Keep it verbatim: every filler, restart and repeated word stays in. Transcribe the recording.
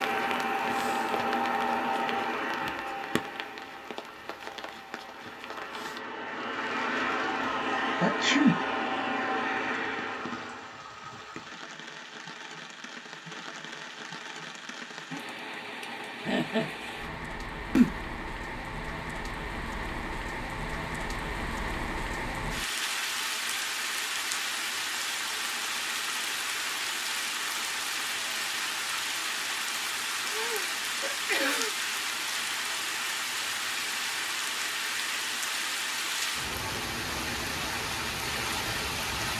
Action.